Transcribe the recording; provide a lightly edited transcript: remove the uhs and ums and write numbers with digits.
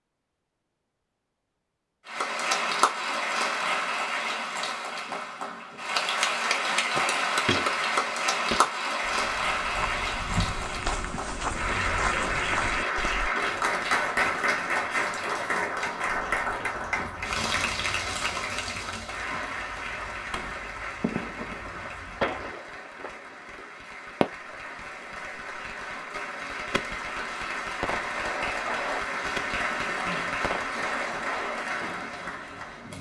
(no speech)